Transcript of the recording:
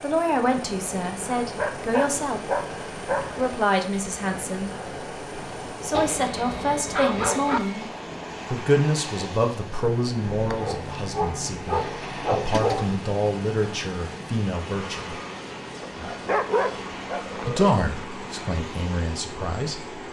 "The lawyer I went to, sir, said, 'Go yourself,'" replied Mrs. Hanson. "So I set off first thing this morning." Her goodness was above the prose and morals of the husband seeker, apart from the dull literature of female virtue. "Darn!" exclaimed Amory in surprise.